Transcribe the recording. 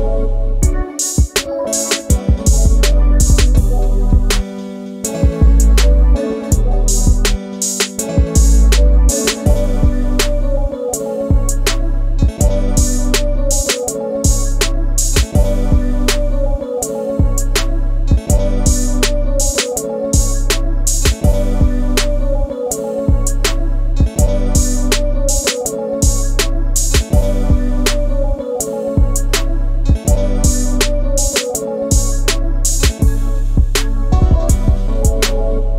(no speech)